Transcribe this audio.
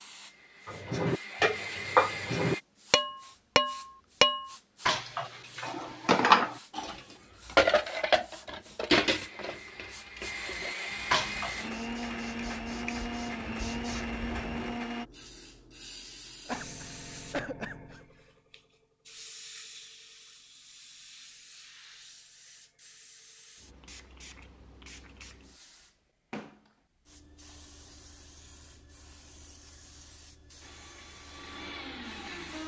(no speech)